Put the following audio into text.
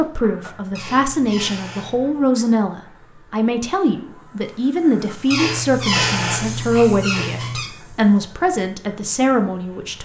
proof of the fascination of the whole Rosanella, I may tell you that even the defeated Serpentine sent her a wedding gift, and was present at the ceremony which